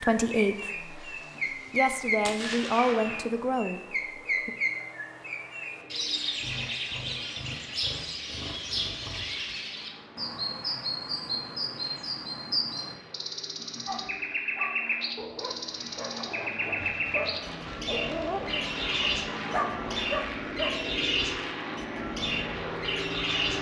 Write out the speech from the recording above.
28th. Yesterday, we all went to the grove.